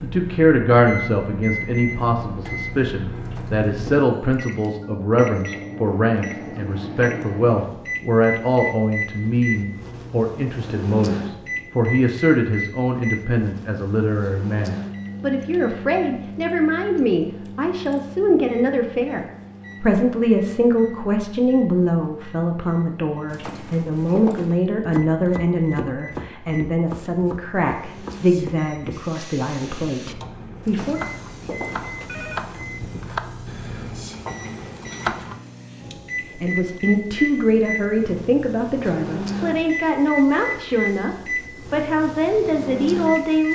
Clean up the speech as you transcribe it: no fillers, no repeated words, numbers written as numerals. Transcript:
He took care to guard himself against any possible suspicion that his settled principles of reverence for rank and respect for wealth were at all owing to mean or interested motives, for he asserted his own independence as a literary man. But if you're afraid, never mind me. I shall soon get another fare. Presently a single questioning blow fell upon the door, and a moment later another and another, and then a sudden crack zigzagged across the iron plate. And was in too great a hurry to think about the driver. Well, it ain't got no mouth, sure enough. But how then does it eat all day long?